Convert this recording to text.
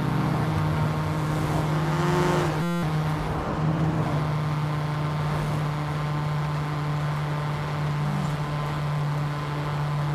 (no speech)